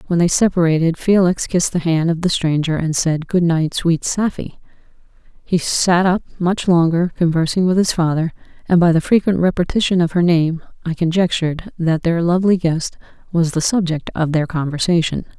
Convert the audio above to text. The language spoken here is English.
When they separated, Felix kissed the hand of the stranger and said, "Good night, sweet Safie." He sat up much longer, conversing with his father, and by the frequent repetition of her name, I conjectured that their lovely guest was the subject of their conversation.